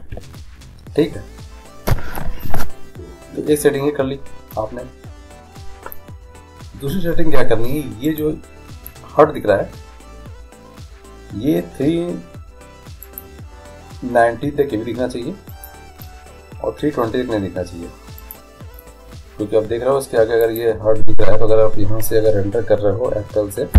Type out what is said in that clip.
ठीक है, तो एक सेटिंग ये कर ली आपने। दूसरी सेटिंग क्या करनी है, ये जो हार्ट दिख रहा है ये 390 तक भी दिखना चाहिए और 320 तक नहीं दिखना चाहिए, क्योंकि आप देख रहे हो इसके आगे अगर ये हार्ट दिख रहा है तो अगर आप यहाँ से अगर एंटर कर रहे हो एप्पल से